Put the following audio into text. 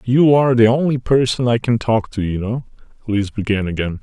You are the only person I can talk to, you know? Elise began again.